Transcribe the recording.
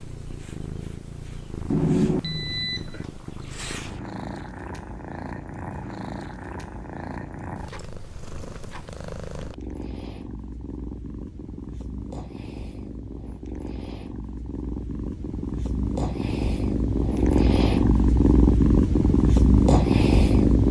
(no speech)